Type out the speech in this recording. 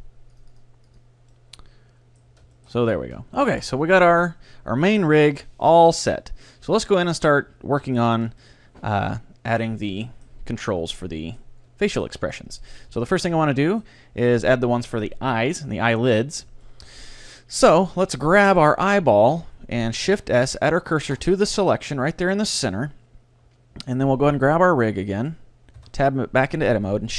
So there we go. Okay, so we got our main rig all set. So let's go in and start working on adding the controls for the facial expressions. So the first thing I want to do is add the ones for the eyes and the eyelids. So let's grab our eyeball and Shift S, add our cursor to the selection right there in the center. And then we'll go ahead and grab our rig again, tab it back into edit mode, and